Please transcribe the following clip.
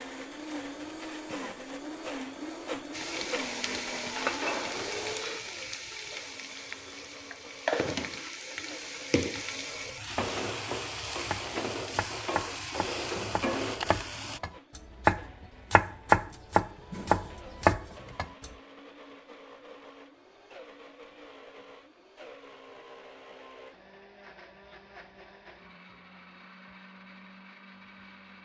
(no speech)